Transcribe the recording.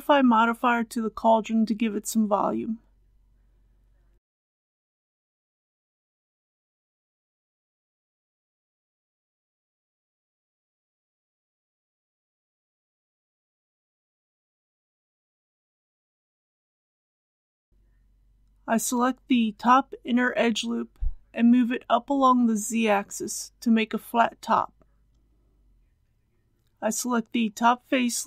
modifier to the cauldron to give it some volume. I select the top inner edge loop and move it up along the Z-axis to make a flat top. I select the top face